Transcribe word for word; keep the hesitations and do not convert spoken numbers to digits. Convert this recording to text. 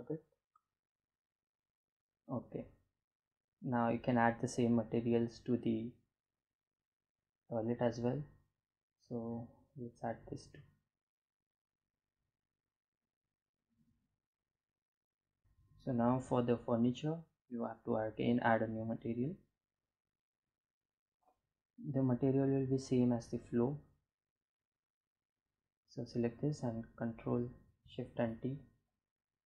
Okay, now you can add the same materials to the toilet as well. So let's add this too. So now for the furniture, you have to again add a new material. The material will be same as the flow. So select this and Control Shift and T